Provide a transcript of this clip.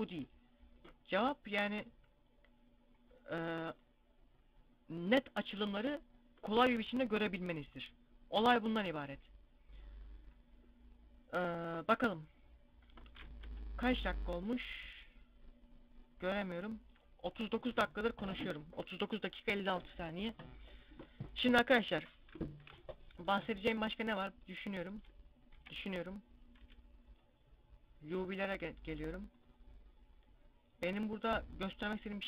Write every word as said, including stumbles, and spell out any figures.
Bu değil. Cevap yani e, net açılımları kolay bir biçimde görebilmenizdir. Olay bundan ibaret. Ee, bakalım. Kaç dakika olmuş? Göremiyorum. otuz dokuz dakikadır konuşuyorum. otuz dokuz dakika elli altı saniye. Şimdi arkadaşlar, bahsedeceğim başka ne var? Düşünüyorum. Düşünüyorum. U V'lere gel geliyorum. Benim burada göstermek istediğim bir